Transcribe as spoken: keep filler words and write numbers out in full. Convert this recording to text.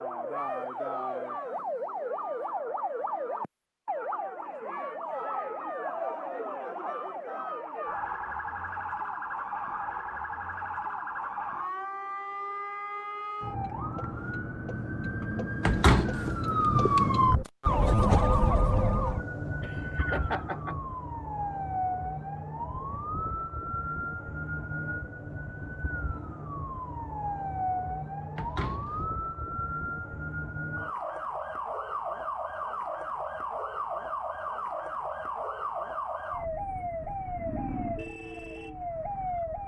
Die, die.